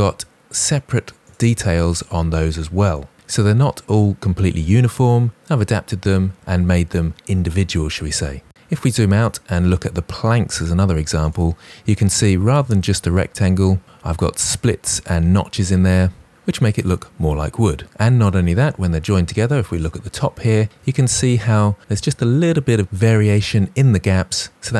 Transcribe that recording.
got separate details on those as well. So they're not all completely uniform. I've adapted them and made them individual, shall we say. If we zoom out and look at the planks as another example, you can see rather than just a rectangle, I've got splits and notches in there, which make it look more like wood. And not only that, when they're joined together, if we look at the top here, you can see how there's just a little bit of variation in the gaps, so